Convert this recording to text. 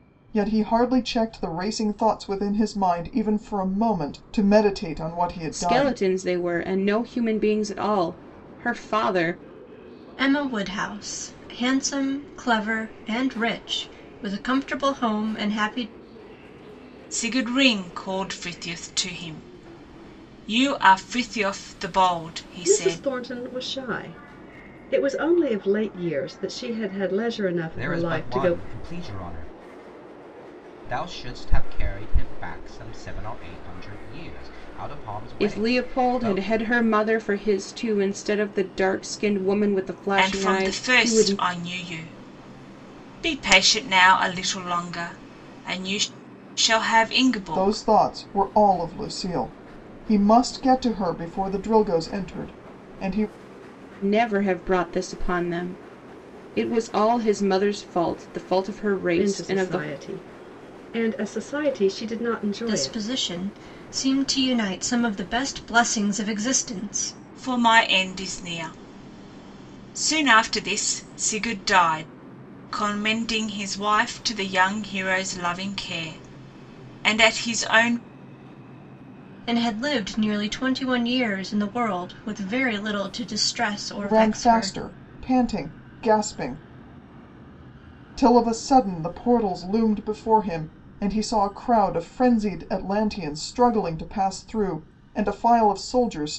Yet he hardly checked the racing thoughts within his mind even for a moment to meditate on what he had done. Skeletons they were, and no human beings at all. Her father. Emma Woodhouse, handsome, clever, and rich, with a comfortable home and happy... Sigurd Ring called Frithiof to him. "You are Frithiof the Bold," he said. Mrs. Thornton was shy. It was only of late years that she had had leisure enough in her life to go... There is but one, please, Your Honor. Thou shouldst have carried him back some 700 or 800 years out of harm's way. If Leopold had had her mother for his too, instead of the dark-skinned woman with the flashing eyes... And from the first I knew you. Be patient now a little longer, and you shall have Ingeborg. Those thoughts were all of Lucille. He must get to her before the Drilgos entered, and he... never have brought this upon them. It was all his mother's fault, the fault of her race and of society. And a society she did not enjoy. This position seemed to unite some of the best blessings of existence. For my end is near. Soon after this, Sigurd died, commending his wife to the young hero's loving care, and at his own... and had lived nearly 21 years in the world with very little to distress or vex her. Ran faster, panting, gasping, till of a sudden the portals loomed before him, and he saw a crowd of frenzied Atlanteans struggling to pass through, and a file of soldiers